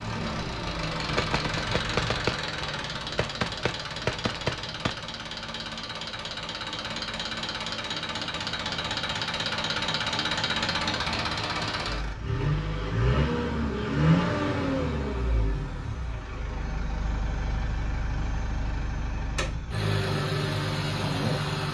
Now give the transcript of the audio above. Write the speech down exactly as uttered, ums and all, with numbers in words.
(no speech)